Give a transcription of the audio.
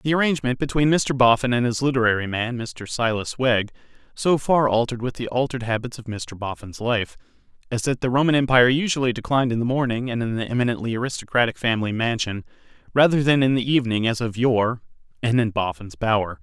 The arrangement between Mr. Boffin and his literary man, Mr. Silas Wegg, so far altered with the altered habits of Mr. Boffin's life, as that the Roman Empire usually declined in the morning and in the eminently aristocratic family mansion, rather than in the evening as of yore, and in Boffin's bower.